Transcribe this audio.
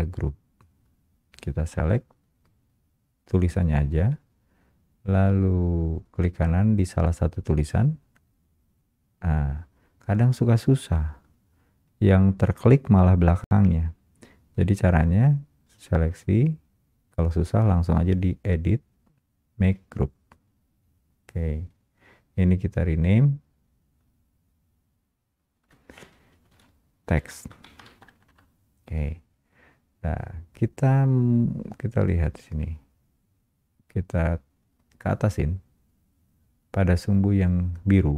grup. Kita select tulisannya aja, lalu klik kanan di salah satu tulisan. Kadang suka susah, yang terklik malah belakangnya. Jadi caranya seleksi, kalau susah langsung aja di edit, make group. Oke, ini kita rename text. Oke, nah kita lihat sini, kita ke atasin pada sumbu yang biru